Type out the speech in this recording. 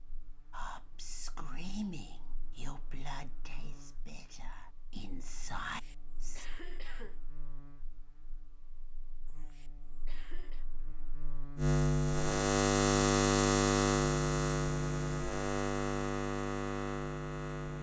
Up screaming, your blood tastes better inside.